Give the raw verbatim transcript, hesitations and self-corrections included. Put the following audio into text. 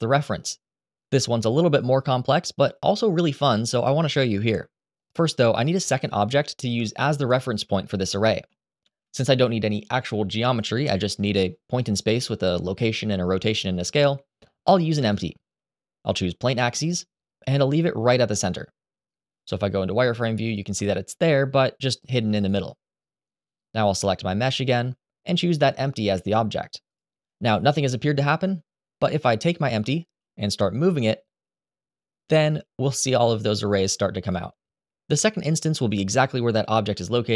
the reference. This one's a little bit more complex, but also really fun, so I want to show you here. First though, I need a second object to use as the reference point for this array. Since I don't need any actual geometry, I just need a point in space with a location and a rotation and a scale, I'll use an empty. I'll choose plane axes, and I'll leave it right at the center. So if I go into wireframe view, you can see that it's there, but just hidden in the middle. Now I'll select my mesh again, and choose that empty as the object. Now nothing has appeared to happen, but if I take my empty and start moving it, then we'll see all of those arrays start to come out. The second instance will be exactly where that object is located.